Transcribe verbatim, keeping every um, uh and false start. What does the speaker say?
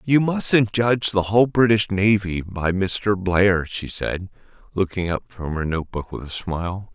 "You mustn't judge the whole British Navy by Mister Blair," she said, looking up from her notebook with a smile.